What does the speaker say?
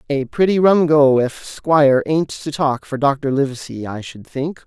A pretty rum go if Squire ain't to talk for Dr. Livesey, I should think.